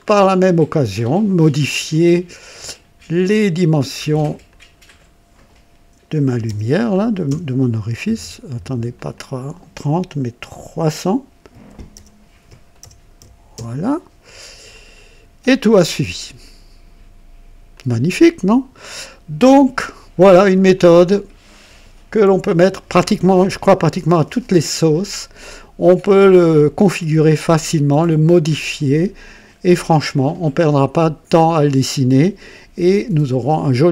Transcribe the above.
par la même occasion modifier les dimensions de ma lumière, là, de mon orifice. Attendez, pas 30, mais 300. Voilà. Et tout a suivi. Magnifique, non? Donc, voilà une méthode que l'on peut mettre pratiquement, je crois, pratiquement à toutes les sauces. On peut le configurer facilement, le modifier. Et franchement, on ne perdra pas de temps à le dessiner. Et nous aurons un joli